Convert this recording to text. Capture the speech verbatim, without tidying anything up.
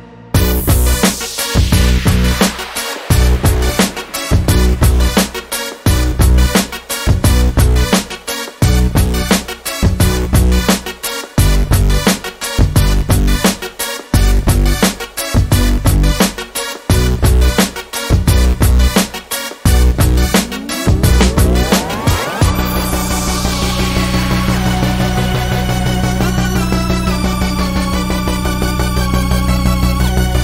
(no speech)